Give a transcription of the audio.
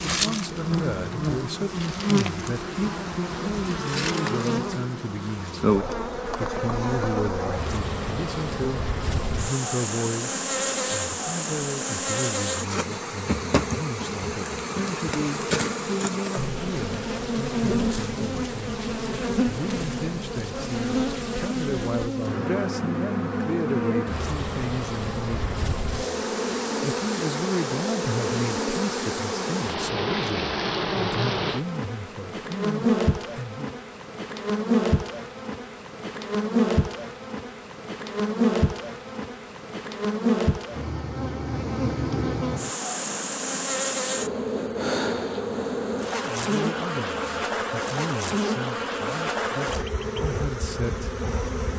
Once a bird will suddenly think that if he only knew the right time to begin again, if he knew who were the right people to listen to, whom to avoid, and whether if he always knew what things were most important for him to do, he would not hear interrupting voices. We finished our tea, chatted a while about dress, and then cleared away the tea things and made plans. The king was very glad to have made peace with his enemy so easily, and to have gained him for a friend, and he on the other hand, the onion seemed quite bitter and had said to him.